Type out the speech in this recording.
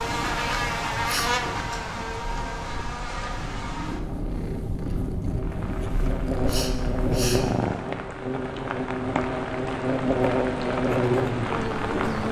(no speech)